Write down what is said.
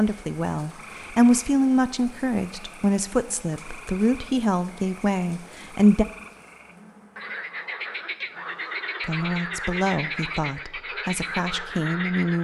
wonderfully well, and was feeling much encouraged when his foot slipped. The root he held gave way, and down on the rocks below, he thought, as a crash came and he knew